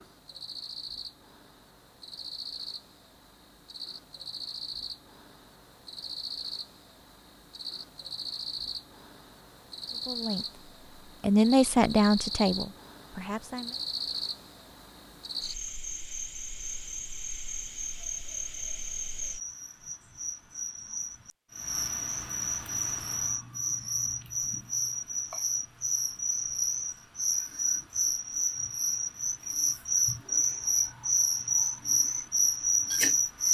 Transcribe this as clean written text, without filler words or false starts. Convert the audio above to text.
Length. And then they sat down to table. Perhaps I may.